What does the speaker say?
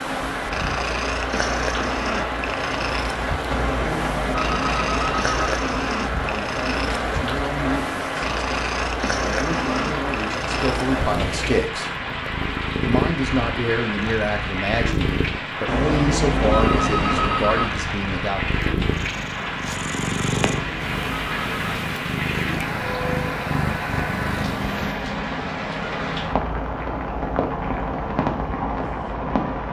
Skillfully piled skids. The mind does not err in the mere act of imagining, but only insofar as it is regarded as being adopted.